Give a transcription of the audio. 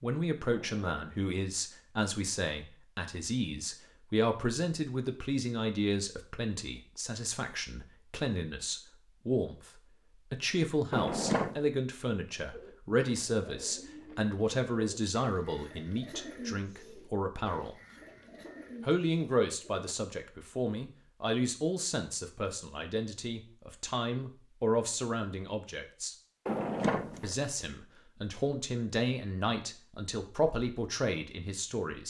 When we approach a man who is, as we say, at his ease, we are presented with the pleasing ideas of plenty, satisfaction, cleanliness, warmth, a cheerful house, elegant furniture, ready service, and whatever is desirable in meat, drink, or apparel. Wholly engrossed by the subject before me, I lose all sense of personal identity, of time, or of surrounding objects. Possess him, and haunt him day and night until properly portrayed in his stories.